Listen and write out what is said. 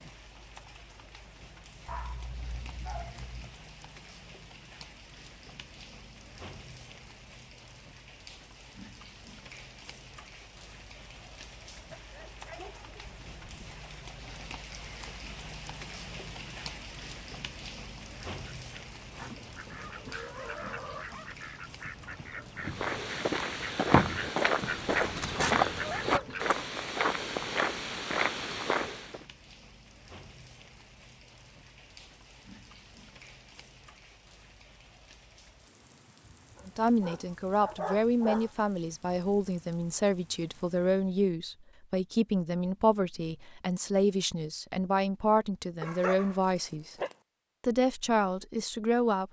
Contaminate and corrupt very many families by holding them in servitude for their own use, by keeping them in poverty and slavishness, and by imparting to them their own vices. The deaf child is to grow up